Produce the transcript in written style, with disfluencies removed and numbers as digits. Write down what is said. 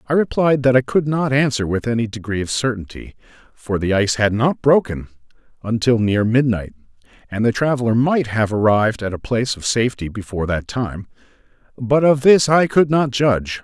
I replied that I could not answer with any degree of certainty, for the ice had not broken until near midnight, and the traveler might have arrived at a place of safety before that time, but of this I could not judge,